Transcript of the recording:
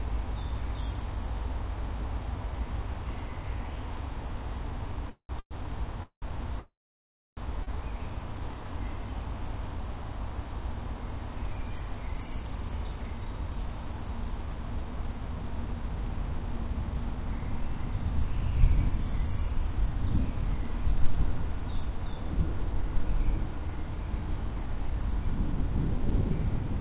(no speech)